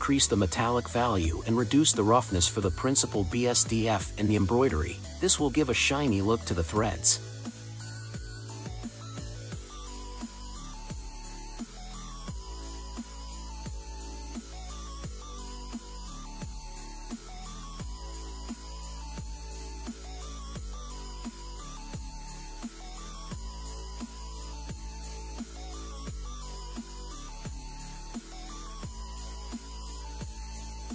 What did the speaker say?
increase the metallic value and reduce the roughness for the principal BSDF and the embroidery. This will give a shiny look to the threads.